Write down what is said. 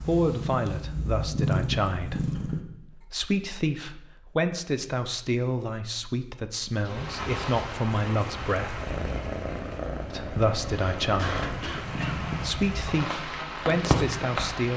Poor violet, thus did I chide. Sweet thief, whence didst thou steal thy sweet that smells, if not from my love's breath? Thus did I chide. Sweet thief, whence didst thou steal